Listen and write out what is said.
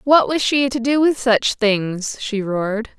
"What was she to do with such things?" she roared.